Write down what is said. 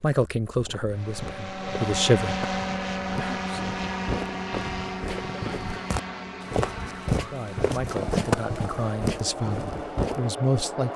Michael came close to her and whispered. He was shivering. Michael did not decline his father. It was most likely